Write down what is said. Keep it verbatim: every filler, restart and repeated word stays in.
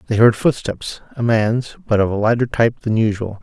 They heard footsteps, a man's, but of a lighter type than usual,